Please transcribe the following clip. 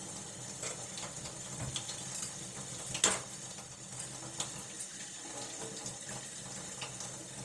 (no speech)